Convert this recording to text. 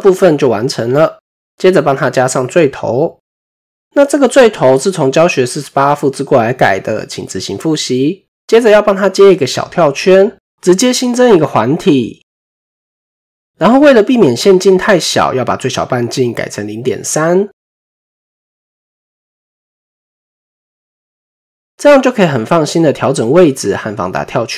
部分就完成了。接着帮它加上坠头。那这个坠头是从教学48复制过来改的，请自行复习。接着要帮它接一个小跳圈，直接新增一个环体。然后为了避免线径太小，要把最小半径改成 0.3。这样就可以很放心的调整位置和放大跳圈。